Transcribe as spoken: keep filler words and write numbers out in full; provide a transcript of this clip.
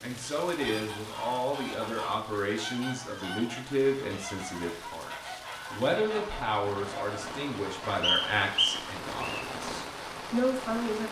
And so it is with all the other operations of the nutritive and sensitive parts. Whether the powers are distinguished by their acts and operations. No signs of